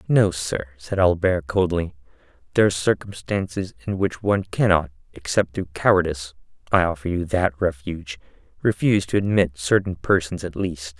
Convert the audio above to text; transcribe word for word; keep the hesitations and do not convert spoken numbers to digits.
"No, sir," said Albert coldly. "There are circumstances in which one cannot, except through cowardice. I offer you that refuge. Refuse to admit certain persons at least."